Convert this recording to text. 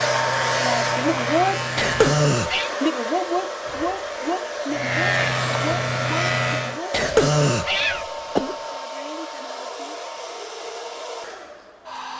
Nigga, what? Nigga, what? Nigga, what? Nigga, what?